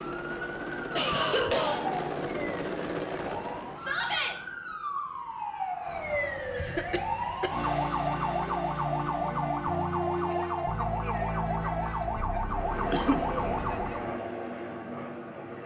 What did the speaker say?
Stop it!